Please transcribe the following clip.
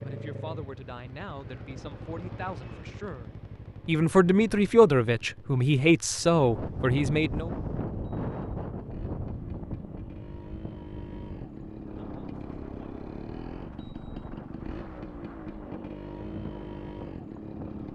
But if your father were to die now, there'd be some 40,000 for sure. Even for Dmitri Fyodorovich, whom he hates so, for he's made no...